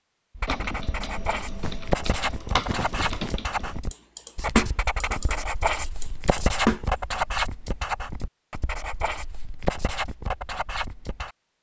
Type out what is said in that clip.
(no speech)